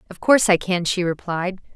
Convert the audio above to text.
"Of course I can," she replied.